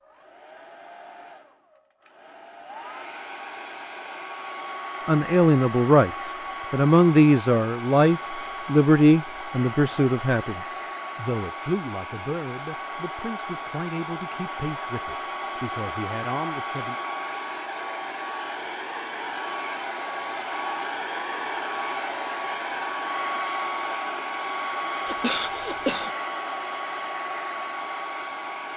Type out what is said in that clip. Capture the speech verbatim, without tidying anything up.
unalienable rights, but among these are life, liberty, and the pursuit of happiness. Though it flew like a bird, the prince was quite able to keep pace with it, because he had on the seven...